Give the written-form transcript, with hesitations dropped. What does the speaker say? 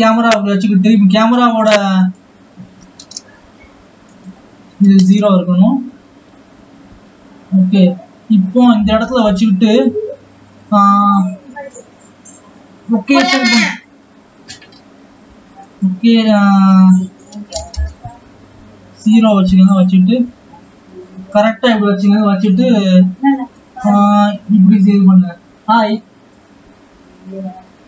Camera வச்சுக்கிட்டு இப்போ கேமராவோட இது 0 இருக்கணும். ஓகே, இப்போ இந்த இடத்துல வச்சுக்கிட்டு லொகேஷன் ஓகே 0 வச்சுக்கோங்க. வச்சுட்டு கரெக்டாக இப்படி வச்சுக்கோங்க. வச்சுட்டு இப்படி சேவ் பண்ணுங்க. ஹாய்